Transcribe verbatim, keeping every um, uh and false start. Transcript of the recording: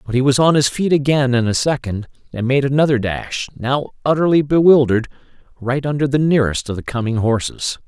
But he was on his feet again in a second and made another dash, now utterly bewildered, right under the nearest of the coming horses.